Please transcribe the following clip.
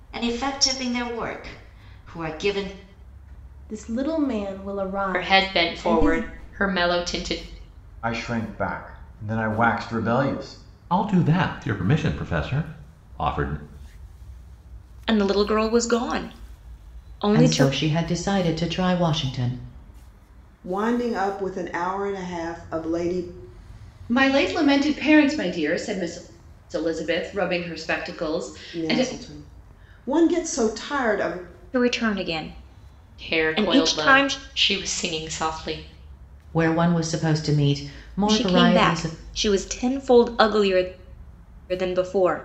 and effective in their work, who are given... This little man will arrive. Her head bent forward, her mellow-tinted... I shrank back, and then I waxed rebellious. I'll do that with your permission, Professor, offered. And the little girl was gone. So she had decided to try Washington. Winding up with an hour and a half of Lady... My late lamented parents, my dear, said Miss Elizabeth, rubbing her spectacles. Nastleton. One gets so tired of... To return again. Hair coiled low. Each time she was singing softly. Where one was supposed to meet, more varieties of... She was tenfold uglier than before.